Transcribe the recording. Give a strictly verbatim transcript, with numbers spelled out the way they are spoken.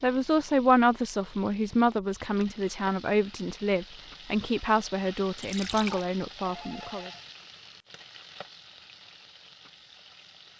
There was also one other sophomore whose mother was coming to the town of Overton to live and keep house for her daughter in a bungalow not far from the college.